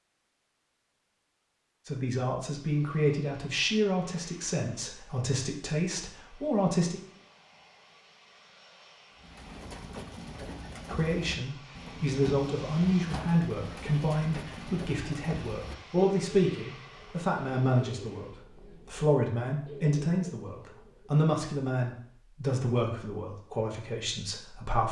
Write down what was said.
So these arts as being created out of sheer artistic sense, artistic taste, or artistic creation is the result of unusual handwork combined with gifted headwork. Broadly speaking, the fat man manages the world, the florid man entertains the world, and the muscular man does the work of the world. Qualifications, a powerful